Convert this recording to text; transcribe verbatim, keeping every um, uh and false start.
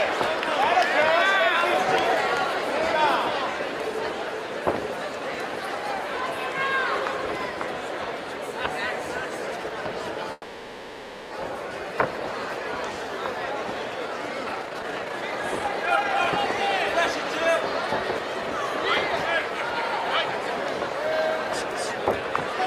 (no speech)